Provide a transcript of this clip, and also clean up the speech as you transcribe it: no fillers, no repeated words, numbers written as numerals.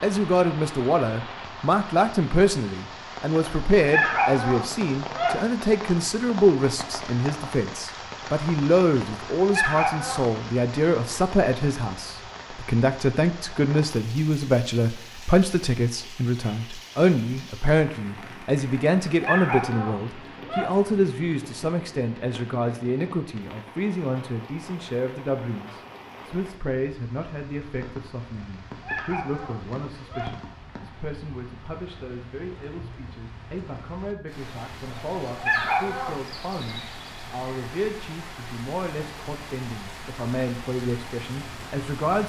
As regarded Mr. Waller, Mike liked him personally and was prepared, as we have seen, to undertake considerable risks in his defence. But he loathed with all his heart and soul the idea of supper at his house. The conductor thanked goodness that he was a bachelor, punched the tickets and retired. Only, apparently, as he began to get on a bit in the world, he altered his views to some extent as regards the iniquity of freezing on to a decent share of the doubloons. Smith's praise had not had the effect of softening him. His look was one of suspicion. This person were to publish those very able speeches made by Comrade Bickersdyke on the follow-up of the full-scale Parliament, our revered chief would be more or less caught bending, if I may employ the expression, as regards